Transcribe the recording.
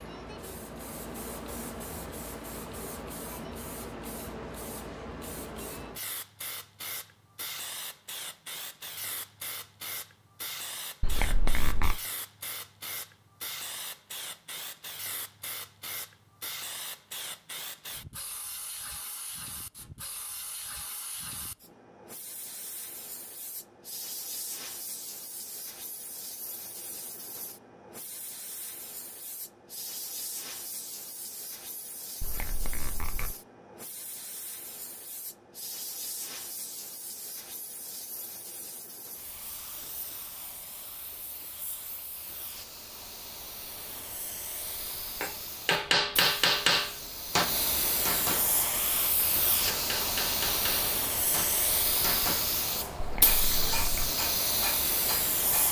(no speech)